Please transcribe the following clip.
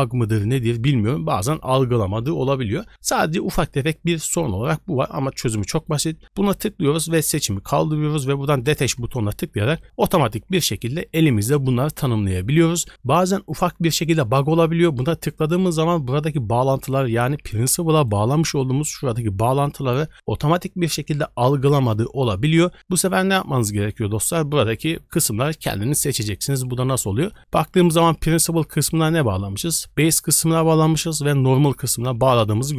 mıdır nedir bilmiyorum. Bazen algılamadığı olabiliyor. Sadece ufak tefek bir sorun olarak bu var ama çözümü çok basit. Buna tıklıyoruz ve seçimi kaldırıyoruz ve buradan Detach butonuna tıklayarak otomatik bir şekilde elimizde bunları tanımlayabiliyoruz. Bazen ufak bir şekilde bug olabiliyor. Buna tıkladığımız zaman buradaki bağlantılar, yani Principle'a bağlamış olduğumuz şuradaki bağlantıları otomatik bir şekilde algılamadığı olabiliyor. Bu sefer ne yapmanız gerekiyor dostlar? Buradaki kısımları kendiniz seçeceksiniz. Bu da nasıl oluyor? Baktığımız zaman Principle kısmına ne bağlamışız? Base kısmına bağlamışız ve Normal kısmına bağladığımızı